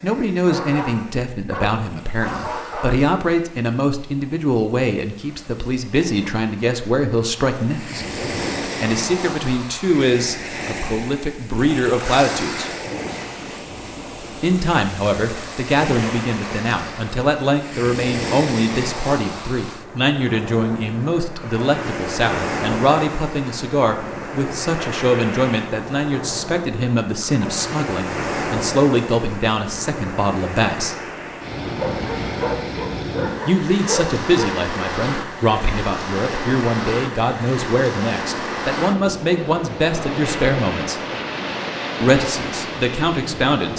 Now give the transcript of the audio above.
Nobody knows anything definite about him, apparently, but he operates in a most individual way and keeps the police busy trying to guess where he'll strike next. And his secret between two is a prolific breeder of platitudes. In time, however, the gathering began to thin out, until at length there remained only this party of three. Lanyard enjoying a most delectable salad, and Roddy puffing a cigar with such a show of enjoyment that Lanyard suspected him of the sin of smuggling, and slowly gulping down a second bottle of Bass. You lead such a busy life, my friend, romping about Europe, here one day, God knows where the next, that one must make one's best of your spare moments. Reticence, the Count expounded,